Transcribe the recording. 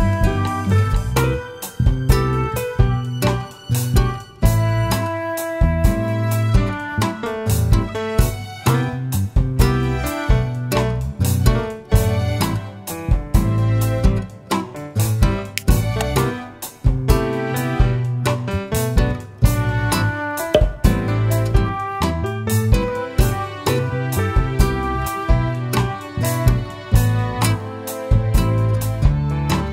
(no speech)